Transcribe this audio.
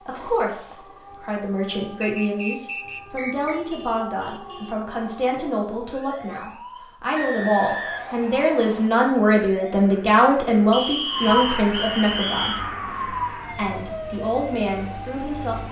"Of course," cried the merchant, greatly amused. "From Delhi to Baghdad, and from Constantinople to Lucknow, I know them all, and there lives none worthier than the gallant and wealthy young Prince of Nekabad." And the old man threw himself